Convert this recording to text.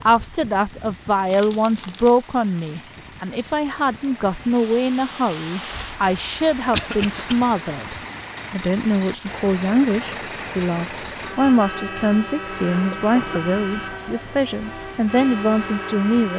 After that, a vial once broke on me, and if I hadn't gotten away in a hurry, I should have been smothered. I don't know what you call youngish, he laughed. My master's turned 60 and his wife's of old. With pleasure. And then advancing still nearer,